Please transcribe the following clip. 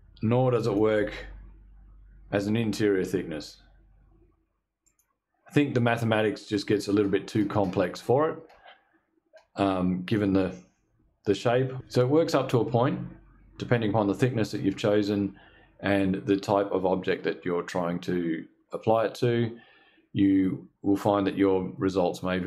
nor does it work as an interior thickness. I think the mathematics just gets a little bit too complex for it, given the shape. So it works up to a point, depending upon the thickness that you've chosen and the type of object that you're trying to apply it to. You will find that your results may